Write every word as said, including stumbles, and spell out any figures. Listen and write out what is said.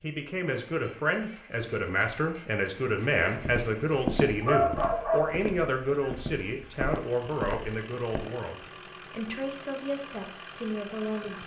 He became as good a friend, as good a master, and as good a man as the good old city knew, or any other good old city, town, or borough in the good old world. And traced Sylvia's steps to near Bologna.